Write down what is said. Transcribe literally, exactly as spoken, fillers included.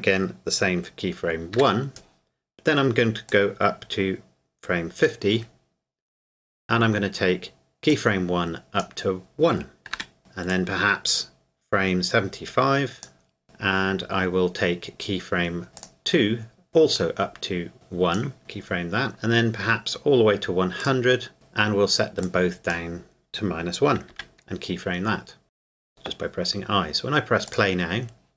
Again, the same for keyframe one. Then I'm going to go up to frame fifty, and I'm going to take keyframe one up to one, and then perhaps frame seventy-five, and I will take keyframe two also up to one, keyframe that, and then perhaps all the way to one hundred, and we'll set them both down to minus one and keyframe that just by pressing I. So when I press play now,